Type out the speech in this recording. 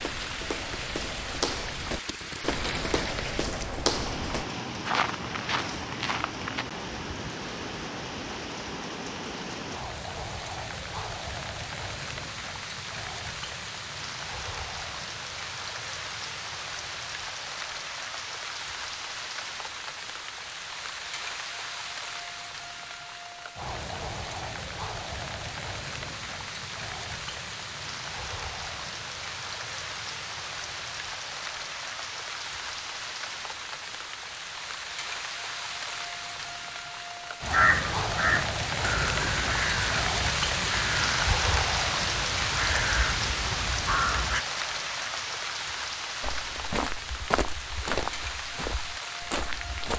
(no speech)